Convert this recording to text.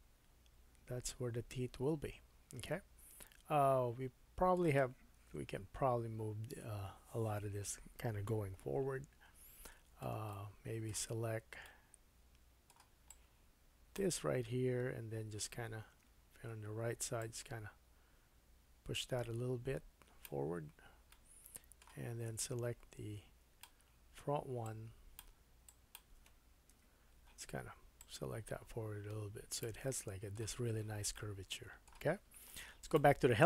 That's where the teeth will be. Okay. We can probably move a lot of this kind of going forward. Maybe select this right here, and then just kind of on the right side, just kind of push that a little bit forward, and then select the front one. Let's kind of select that forward a little bit so it has like this really nice curvature. Okay, let's go back to the